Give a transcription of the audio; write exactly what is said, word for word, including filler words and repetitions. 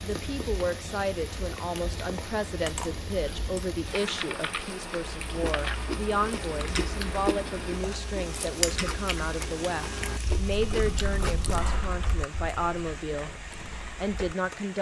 The people were excited to an almost unprecedented pitch over the issue of peace versus war. The envoys, symbolic of the new strength that was to come out of the West, made their journey across continent by automobile and did not conduct